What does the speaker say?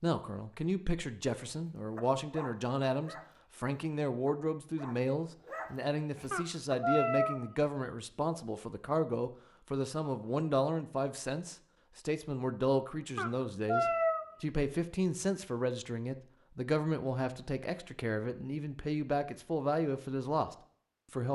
No, Colonel. Can you picture Jefferson or Washington or John Adams franking their wardrobes through the mails and adding the facetious idea of making the government responsible for the cargo for the sum of $1.05? Statesmen were dull creatures in those days. If you pay 15 cents for registering it, the government will have to take extra care of it and even pay you back its full value if it is lost.